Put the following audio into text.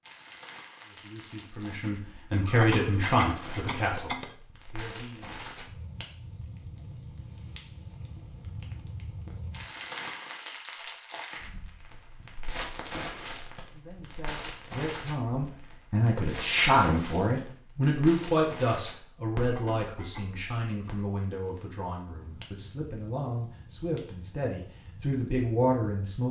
With Lucy's permission, and carried it in triumph to the castle. Here he... Then he said, very calm, and I could have shot him for it. When it grew quite dusk, a red light was seen shining from the window of the drawing-room. It was slipping along, swift and steady, through the big water and the smoke.